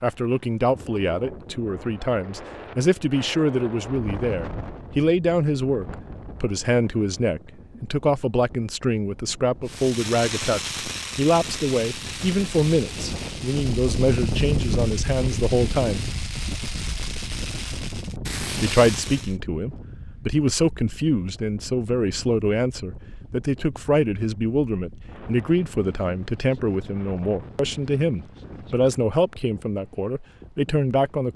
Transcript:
After looking doubtfully at it 2 or 3 times, as if to be sure that it was really there, he laid down his work, put his hand to his neck, and took off a blackened string with a scrap of folded rag attached. He lapsed away, even for minutes, ringing those measured changes on his hands the whole time. They tried speaking to him, but he was so confused and so very slow to answer that they took fright at his bewilderment and agreed for the time to tamper with him no more. Questioned to him, but as no help came from that quarter, they turned back on the